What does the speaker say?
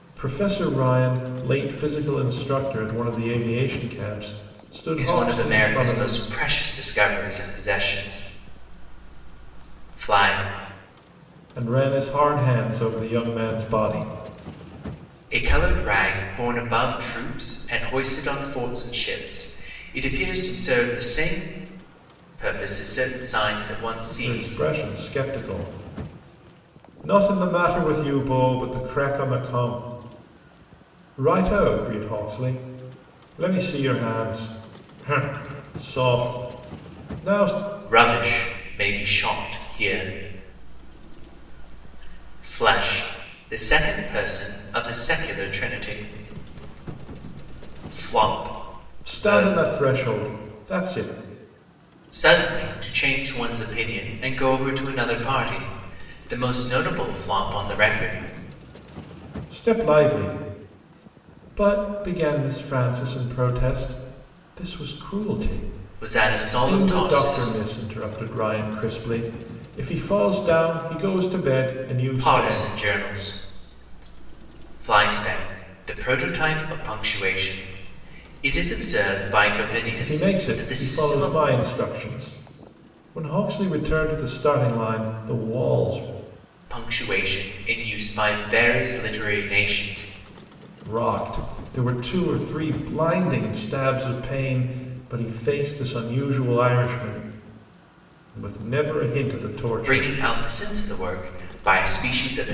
Professor Ryan, late physical instructor at one of the aviation camps, stood is one of America's most precious discoveries and possessions. Flying. And ran his hard hands over the young man's body. A colored rag borne above troops and hoisted on forts and ships, it appears to serve the same purpose as certain signs that one sees. Expression skeptical. Nothing the matter with you, Beau, but the crack on the comb. Righto, agreed Hawksley. Let me see your hands. Soft. Now... Rubbish may be shot here. Flesh, the second person of the secular trinity. Flop. Stand on that threshold. That's it. Suddenly, to change one's opinion and go over to another party. The most notable flop on the record. Step lively. But, began Miss Francis in protest, this was cruelty. Was that a solemn toss? Doctor, miss, interrupted Ryan crisply. If he falls down, he goes to bed, and you partisan journals. Flyspeck, the prototype of punctuation. It is observed by Gavinius that he follows my instructions. When Hawksley returned to the starting line, the walls... Punctuation in use by various literary nations. Rocked. There were 2 or 3 blinding stabs of pain, but he faced this unusual Irishman with never a hint of the torture. Bringing out the sense of the work by a species of